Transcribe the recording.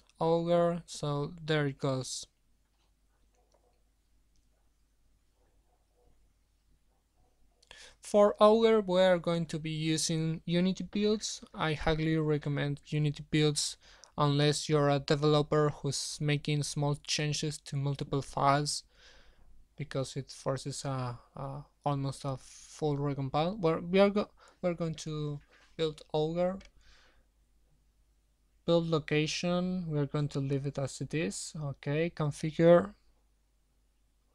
Ogre, so there it goes. For Ogre, we are going to be using Unity builds. I highly recommend Unity builds unless you're a developer who's making small changes to multiple files, because it forces almost a full recompile. We're going to build Ogre. Build location, we're going to leave it as it is. Okay, configure.